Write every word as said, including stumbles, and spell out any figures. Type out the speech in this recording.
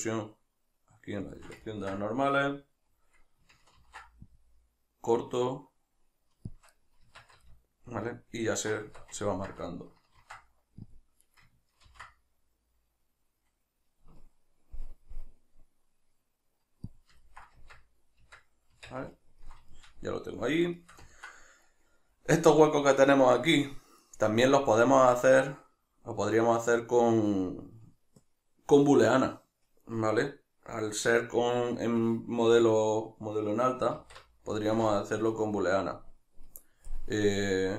aquí en la dirección de las normales, corto, ¿vale? Y ya se, se va marcando. ¿Vale? Ya lo tengo ahí. Estos huecos que tenemos aquí también los podemos hacer, lo podríamos hacer con, con booleana, ¿vale? Al ser con en modelo, modelo en alta, podríamos hacerlo con booleana. Eh,